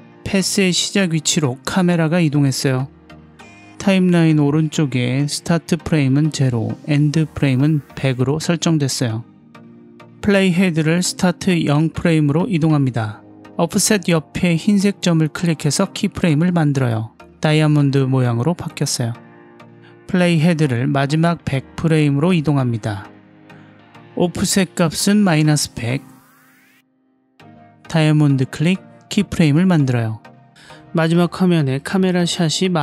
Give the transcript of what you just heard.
패스의 시작 위치로 카메라가 이동했어요. 타임라인 오른쪽에 스타트 프레임은 0, 엔드 프레임은 100으로 설정됐어요. 플레이 헤드를 스타트 0 프레임으로 이동합니다. 오프셋 옆에 흰색 점을 클릭해서 키프레임을 만들어요. 다이아몬드 모양으로 바뀌었어요. 플레이 헤드를 마지막 100 프레임으로 이동합니다. 오프셋 값은 -100, 다이아몬드 클릭, 키프레임을 만들어요. 마지막 화면에 카메라 샷이